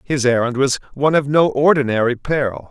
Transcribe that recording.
His errand was one of no ordinary peril.